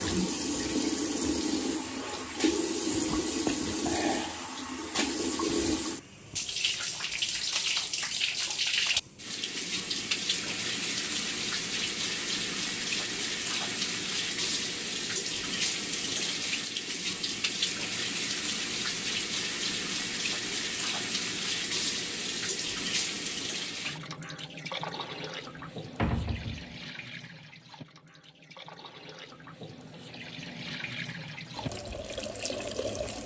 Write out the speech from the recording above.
(no speech)